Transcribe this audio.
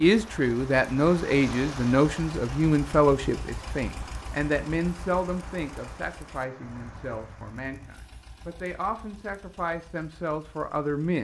is true that in those ages the notions of human fellowship is faint, and that men seldom think of sacrificing themselves for mankind, but they often sacrifice themselves for other men.